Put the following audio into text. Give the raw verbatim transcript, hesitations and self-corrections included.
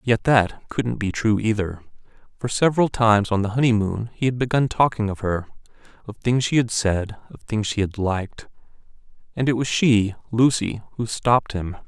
Yet that couldn't be true either. For several times on the honeymoon he had begun talking of her, of things she had said, of things she had liked. And it was she, Lucy, who stopped him.